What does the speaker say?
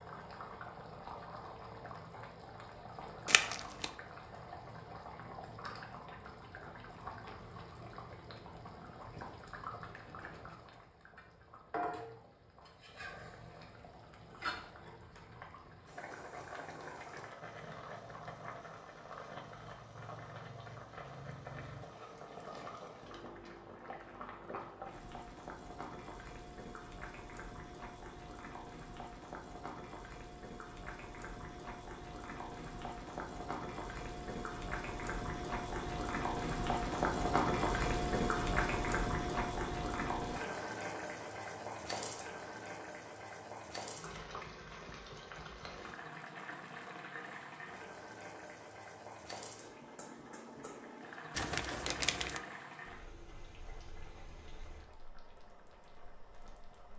(no speech)